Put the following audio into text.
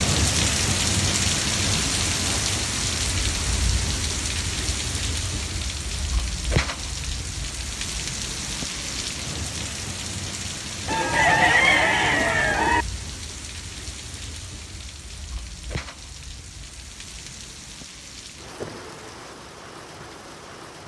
(no speech)